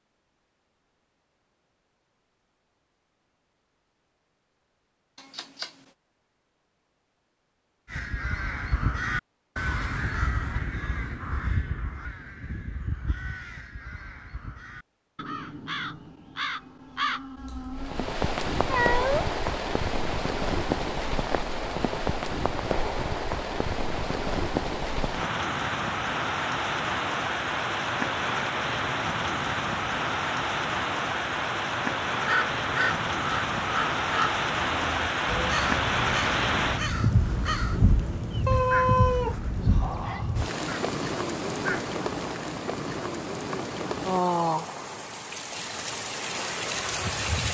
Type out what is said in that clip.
Oh.